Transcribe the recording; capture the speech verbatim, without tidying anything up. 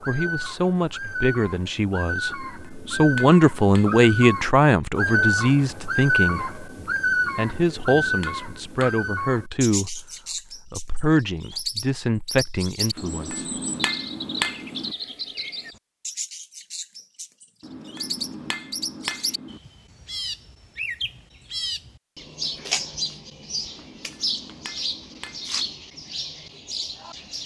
for he was so much bigger than she was, so wonderful in the way he had triumphed over diseased thinking, and his wholesomeness would spread over her too, a purging, disinfecting influence.